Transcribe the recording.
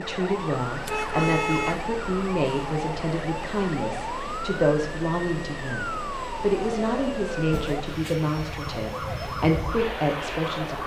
treated well, and that the effort being made was intended with kindness to those belonging to him. But it was not in his nature to be demonstrative and quick at expressions of